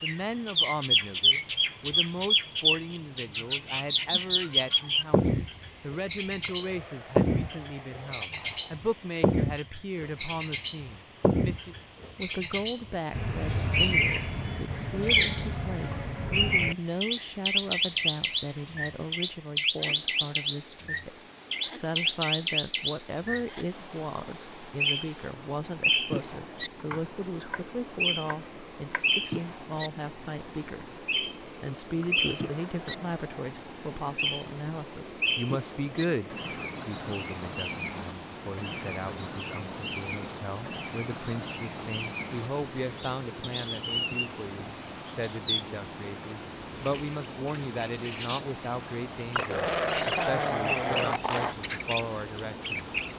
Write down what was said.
The men of Ahmednagar were the most sporting individuals I had ever yet encountered. The regimental races had recently been held. A bookmaker had appeared upon the scene. With a gold back pressed inward, it slid into place, leaving no shadow of a doubt that it had originally formed part of this trinket. Satisfied that whatever it was in the beaker wasn't explosive, the liquid was quickly poured off into 16 small half-pint beakers, and speeded to as many different laboratories for possible analysis. "You must be good," he told them a dozen times before he set out with his uncle to the hotel where the prince was staying. "We hope we have found a plan that will do for you," said the big duck gravely. "But we must warn you that it is not without great danger, especially if you are not careful to follow our directions.